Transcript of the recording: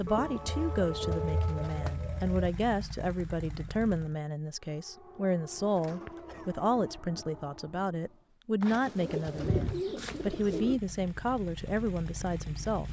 The body too goes to the making the man, and would I guess to everybody determine the man in this case, wherein the soul, with all its princely thoughts about it, would not make another man, but he would be the same cobbler to everyone besides himself.